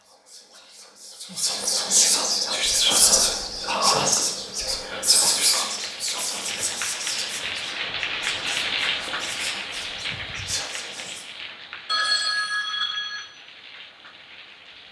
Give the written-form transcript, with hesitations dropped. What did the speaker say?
(no speech)